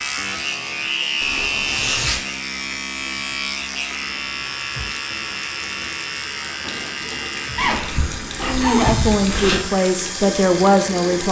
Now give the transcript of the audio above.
echoing through the place, but there was no reply.